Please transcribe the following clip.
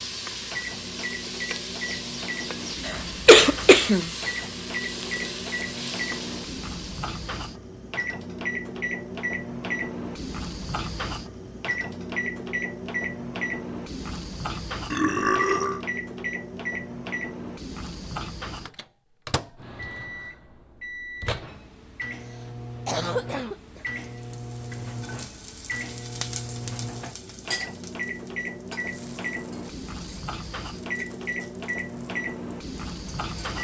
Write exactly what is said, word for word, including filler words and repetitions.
(no speech)